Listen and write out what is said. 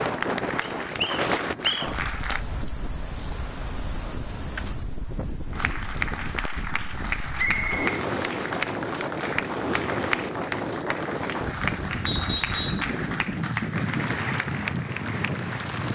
(no speech)